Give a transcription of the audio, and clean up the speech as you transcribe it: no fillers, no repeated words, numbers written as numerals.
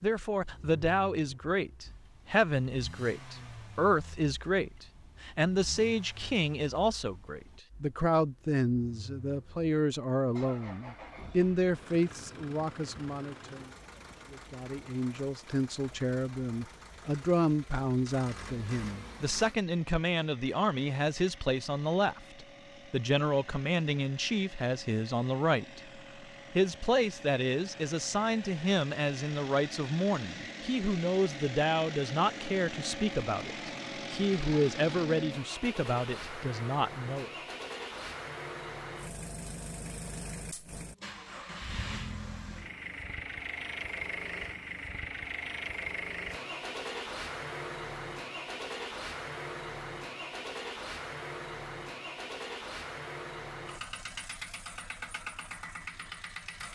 Therefore, the Tao is great, heaven is great, earth is great, and the sage king is also great. The crowd thins, the players are alone. In their faith's raucous monotone, with gaudy angels, tinsel cherubim, a drum pounds out the hymn. The second in command of the army has his place on the left. The general commanding-in-chief has his on the right. His place, that is assigned to him as in the rites of mourning. He who knows the Tao does not care to speak about it. He who is ever ready to speak about it does not know it.